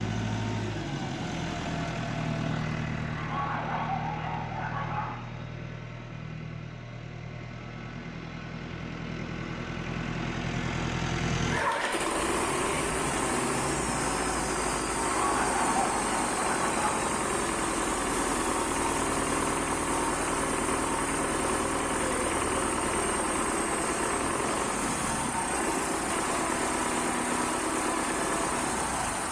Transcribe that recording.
(no speech)